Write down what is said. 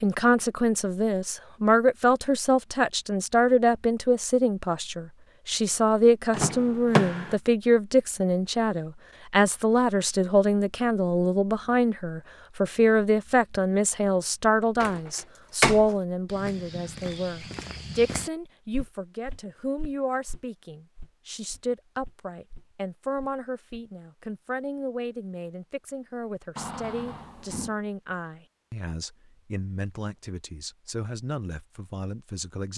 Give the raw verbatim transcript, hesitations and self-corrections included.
In consequence of this, Margaret felt herself touched and started up into a sitting posture. She saw the accustomed room, the figure of Dixon in shadow, as the latter stood holding the candle a little behind her, for fear of the effect on Miss Hale's startled eyes, swollen and blinded as they were. "Dixon, you forget to whom you are speaking." She stood upright and firm on her feet now, confronting the waiting maid and fixing her with her steady, discerning eye. As, in mental activities, so has none left for violent physical exertion.